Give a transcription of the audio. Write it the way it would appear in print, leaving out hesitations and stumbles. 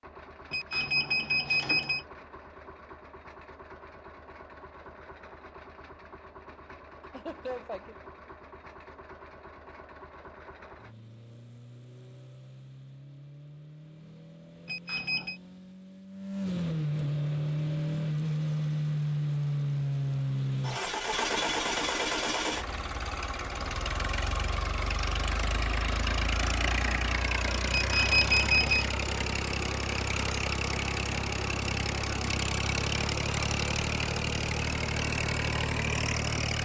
I don't know if I could.